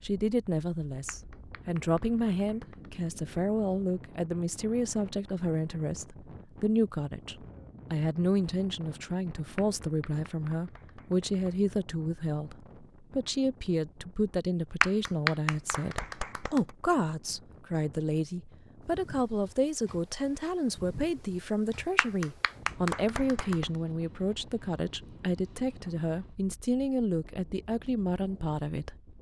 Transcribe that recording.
She did it nevertheless, and dropping my hand, cast a farewell look at the mysterious object of her interest, the new cottage. I had no intention of trying to force the reply from her, which she had hitherto withheld, but she appeared to put that interpretation on what I had said. "Oh, gods!" cried the lady. "But a couple of days ago 10 talents were paid thee from the treasury." On every occasion when we approached the cottage, I detected her in stealing a look at the ugly modern part of it.